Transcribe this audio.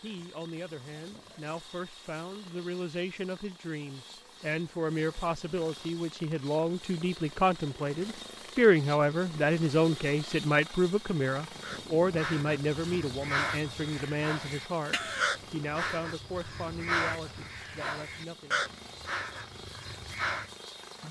He, on the other hand, now first found the realization of his dreams, and for a mere possibility which he had long too deeply contemplated, fearing, however, that in his own case it might prove a chimera, or that he might never meet a woman answering the demands of his heart, he now found a corresponding reality that left nothing.